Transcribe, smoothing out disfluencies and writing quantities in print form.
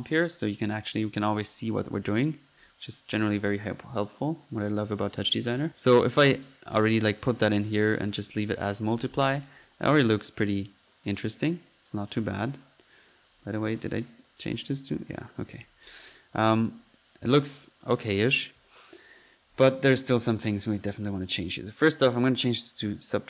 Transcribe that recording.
here, so you can always see what we're doing, which is generally very helpful, what I love about Touch Designer. So if I already like put that in here and just leave it as multiply, it already looks pretty interesting. It's not too bad. By the way, did I change this to? Yeah, okay. It looks okay-ish, but there's still some things we definitely want to change here. So first off, I'm going to change this to subtract.